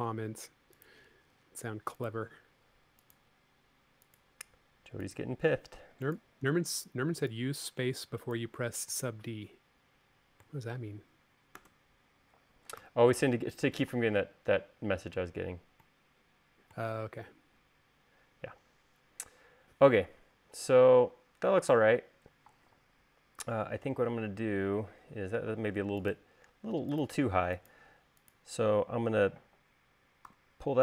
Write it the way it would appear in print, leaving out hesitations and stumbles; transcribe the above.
comments. Sound clever. Jody's getting piffed. Nerman said use space before you press sub D. What does that mean? Oh, he's saying to keep from getting that message I was getting. Okay. Yeah. Okay, so that looks all right. I think what I'm going to do is that may be a little too high. So I'm going to pull that